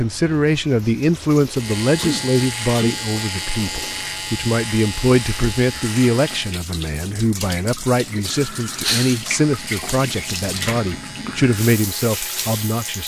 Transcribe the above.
consideration of the influence of the legislative body over the people, which might be employed to prevent the re-election of a man who, by an upright resistance to any sinister project of that body, should have made himself obnoxious